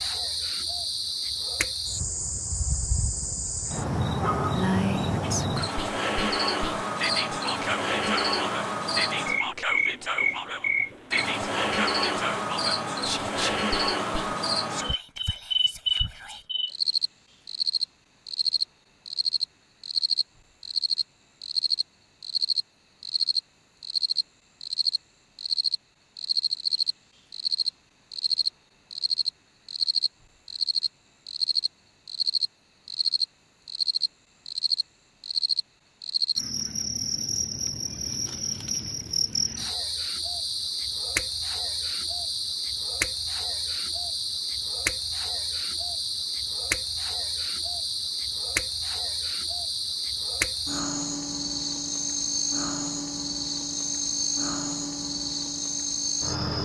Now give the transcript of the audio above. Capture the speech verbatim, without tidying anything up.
(no speech)